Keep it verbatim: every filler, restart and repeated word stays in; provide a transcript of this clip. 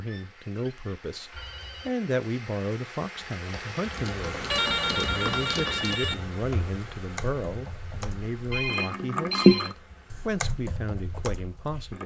him to no purpose, and that we borrowed a foxhound to hunt him with, but never succeeded in running him to the burrow on a neighbouring rocky hillside, whence we found it quite impossible